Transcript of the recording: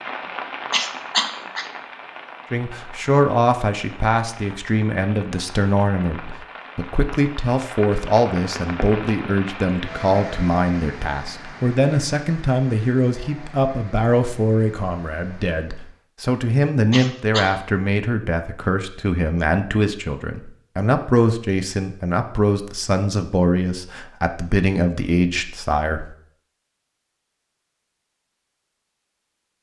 Shore off as she passed the extreme end of the stern ornament, but quickly tell forth all this and boldly urge them to call to mind their task. For then a second time the heroes heaped up a barrow for a comrade dead. So to him the nymph thereafter made her death a curse to him and to his children. And up rose Jason, and up rose the sons of Boreas at the bidding of the aged sire.